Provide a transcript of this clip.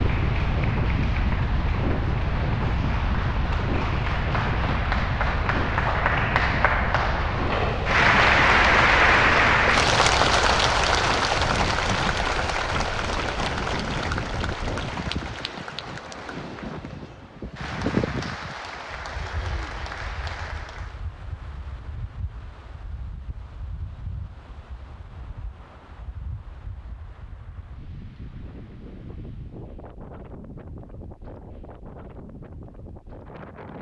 (no speech)